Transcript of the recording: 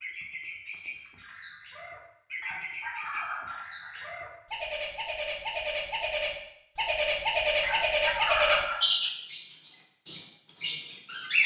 (no speech)